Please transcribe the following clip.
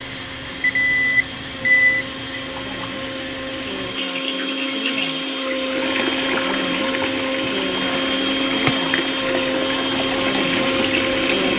(no speech)